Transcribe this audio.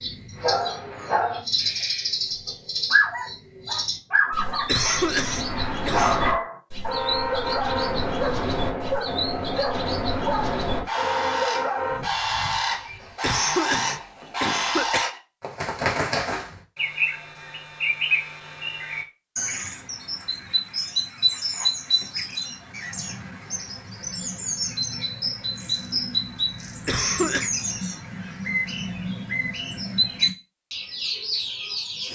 (no speech)